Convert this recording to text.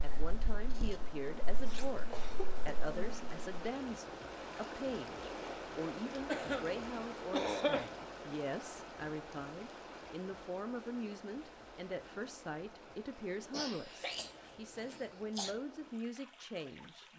At one time he appeared as a dwarf, at others as a damsel, a page, or even a greyhound or a stag. "Yes," I replied, "in the form of amusement, and at first sight it appears harmless. He says that when modes of music change